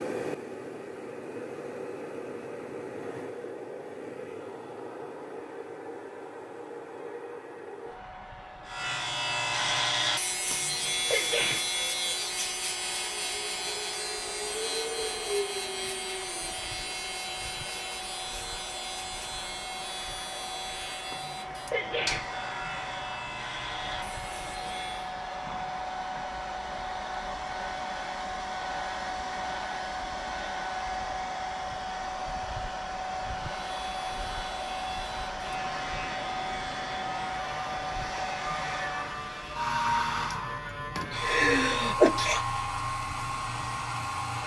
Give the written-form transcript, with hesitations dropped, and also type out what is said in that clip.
(no speech)